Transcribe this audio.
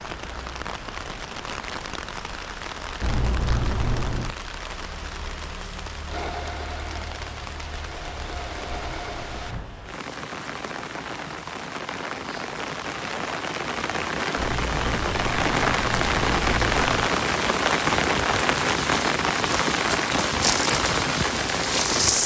(no speech)